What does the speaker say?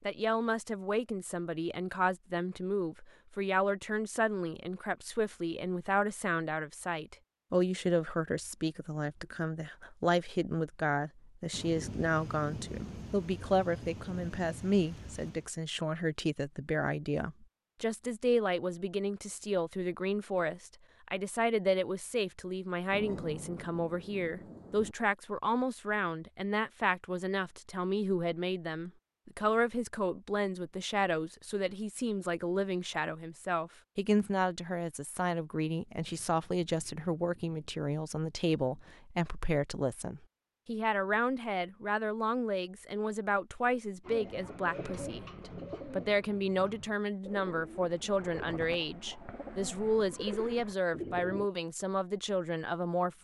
That yell must have wakened somebody and caused them to move, for Yowler turned suddenly and crept swiftly and without a sound out of sight. Oh, you should have heard her speak of the life to come, the life hidden with God, that she is now gone to. It'll be clever if they come in past me, said Vixen, showing her teeth at the bare idea. Just as daylight was beginning to steal through the green forest, I decided that it was safe to leave my hiding place and come over here. Those tracks were almost round, and that fact was enough to tell me who had made them. The color of his coat blends with the shadows so that he seems like a living shadow himself. Higgins nodded to her as a sign of greeting, and she softly adjusted her working materials on the table and prepared to listen. He had a round head, rather long legs, and was about twice as big as Black Pussy. But there can be no determined number for the children under age. This rule is easily observed by removing some of the children of a more